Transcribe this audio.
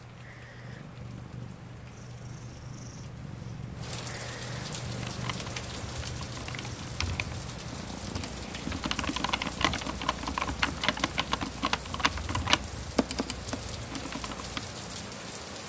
(no speech)